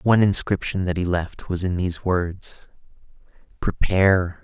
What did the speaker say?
One inscription that he left was in these words: "Prepare